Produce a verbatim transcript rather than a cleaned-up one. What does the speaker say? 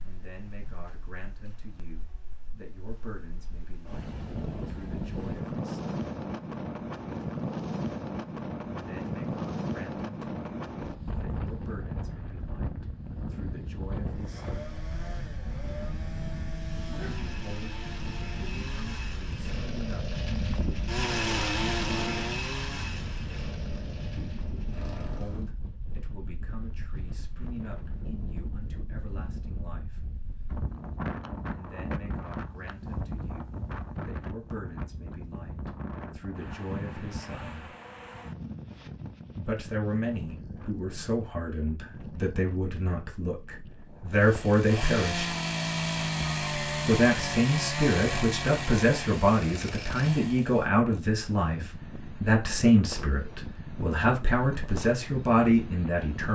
And then may God grant unto you that your burdens may be lightened through the joy of his Son. And then may God grant unto you that your burdens may be lightened through the joy of his Son. Behold, we speed up. And behold, it will become a tree springing up in you unto everlasting life. And then may God grant unto you that your burdens may be lightened through the joy of his Son. But there were many who were so hardened that they would not look. Therefore they perished. For that same Spirit which doth possess your bodies at the time that ye go out of this life, that same Spirit will have power to possess your body in that eternal